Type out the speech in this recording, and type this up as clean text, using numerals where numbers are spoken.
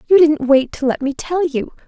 You didn't wait to let me tell you.